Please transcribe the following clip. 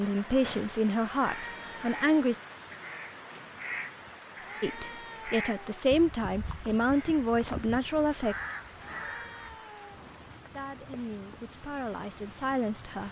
impatience in her heart, an angry state, yet at the same time a mounting voice of natural affection, sad and new, which paralyzed and silenced her.